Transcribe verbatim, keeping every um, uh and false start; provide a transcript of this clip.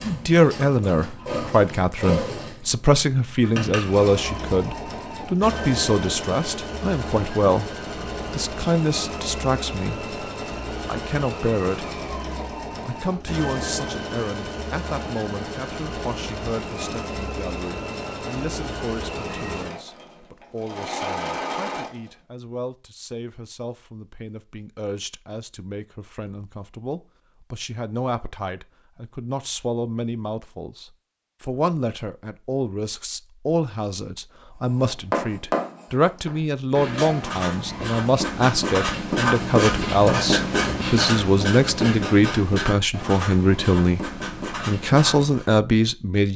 "Dear Eleanor," cried Catherine, suppressing her feelings as well as she could, "do not be so distressed. I am quite well. This kindness distracts me. I cannot bear it. I come to you on such an errand." At that moment Catherine thought she heard footsteps in the gallery, and listened for its continuance, but all was silent. She tried to eat, as well to save herself from the pain of being urged as to make her friend uncomfortable, but she had no appetite, and could not swallow many mouthfuls. "For one letter, at all risks, all hazards, I must entreat. Direct to me at Lord Longtown's, and I must ask it under cover to Alice." This was next in degree to her passion for Henry Tilney, and castles and abbeys made